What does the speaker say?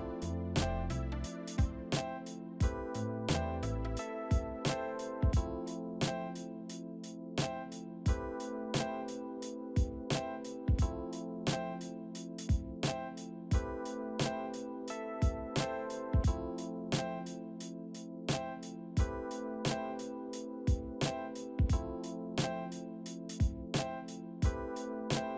(no speech)